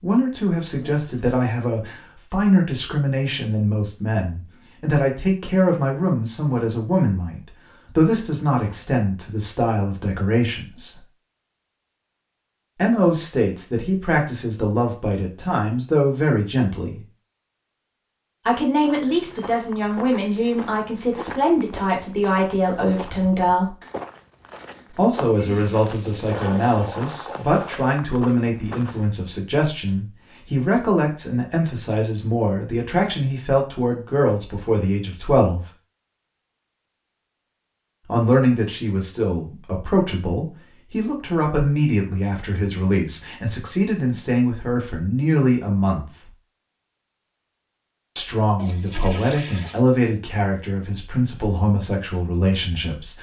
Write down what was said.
1 or 2 have suggested that I have a finer discrimination than most men, and that I take care of my room somewhat as a woman might, though this does not extend to the style of decorations. M.O. states that he practices the love bite at times, though very gently. I can name at least a dozen young women whom I consider splendid types of the ideal Overton girl. Also as a result of the psychoanalysis, but trying to eliminate the influence of suggestion, he recollects and emphasizes more the attraction he felt toward girls before the age of 12. On learning that she was still approachable, he looked her up immediately after his release and succeeded in staying with her for nearly a month. Strongly the poetic and elevated character of his principal homosexual relationships,